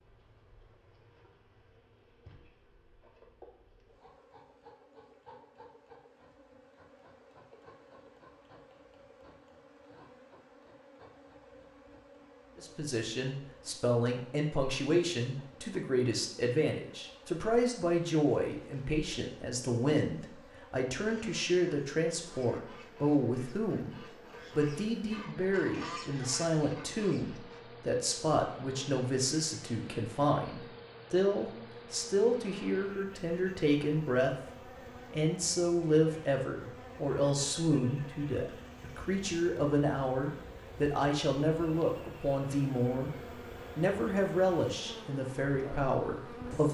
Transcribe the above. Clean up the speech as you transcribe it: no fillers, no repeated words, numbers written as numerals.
Position, spelling, and punctuation to the greatest advantage. Surprised by joy, impatient as the wind, I turned to share the transport, oh, with whom? But thee deep buried in the silent tomb, that spot which no vicissitude can find, still to hear her tender taken breath, and so live ever, or else swoon to death. A creature of an hour, that I shall never look upon thee more, never have relish in the fairy power of